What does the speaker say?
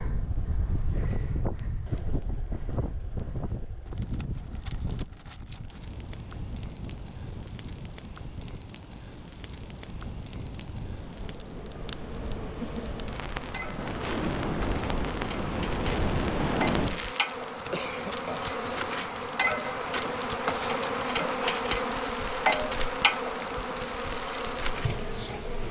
(no speech)